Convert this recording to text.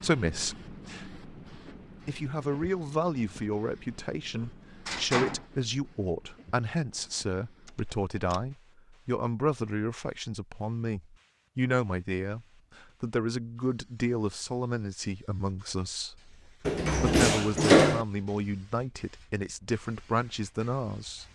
So miss, if you have a real value for your reputation, show it as you ought. And hence, sir, retorted I, your unbrotherly reflections upon me. You know, my dear, that there is a good deal of solemnity amongst us, but never was there a family more united in its different branches than ours.